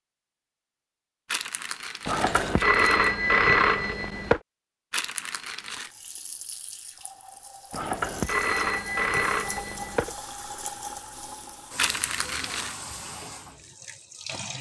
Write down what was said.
(no speech)